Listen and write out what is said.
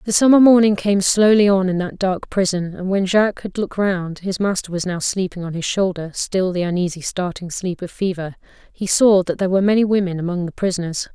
The summer morning came slowly on in that dark prison, and when Jacques had looked round, his master was now sleeping on his shoulder, still the uneasy starting sleep of fever. He saw that there were many women among the prisoners.